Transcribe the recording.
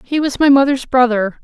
He was my mother's brother.